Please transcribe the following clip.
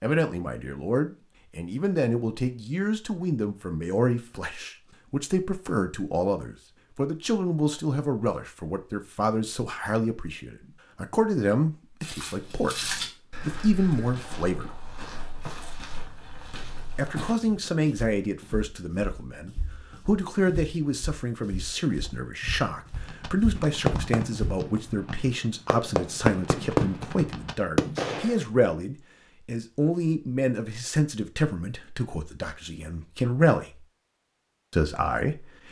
Evidently, my dear lord, and even then it will take years to wean them from Maori flesh, which they prefer to all others, for the children will still have a relish for what their fathers so highly appreciated. According to them, it tastes like pork, with even more flavor. After causing some anxiety at first to the medical men, who declared that he was suffering from a serious nervous shock, produced by circumstances about which their patient's obstinate silence kept them quite in the dark, he has rallied, as only men of his sensitive temperament, to quote the doctors again, can rally. Says I,